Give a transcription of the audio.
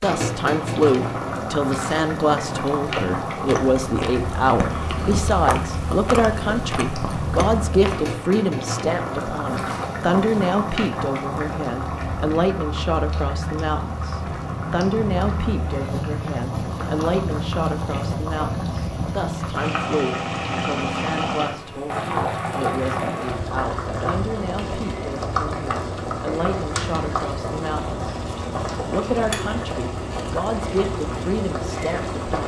Thus time flew, till the sand-glass told her it was the 8th hour. Besides, look at our country, God's gift of freedom stamped upon it. Thunder now peeped over her head, and lightning shot across the mountains. Thunder now peeped over her head, and lightning shot across the mountains. Thus time flew, till the sand-glass told her it was the 8th hour. Thunder now peeped over her head, and lightning shot across the mountains. Look at our country, God's gift of freedom stamped upon it.